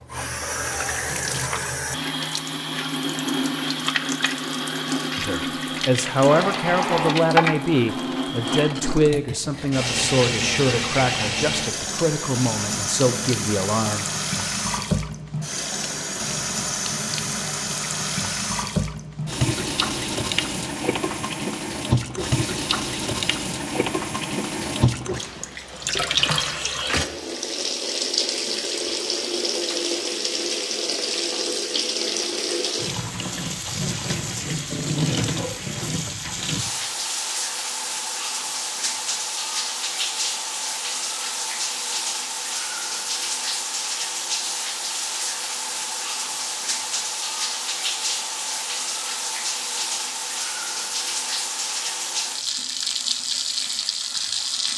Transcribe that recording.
As however careful the ladder may be, a dead twig or something of the sort is sure to crackle just at the critical moment and so give the alarm.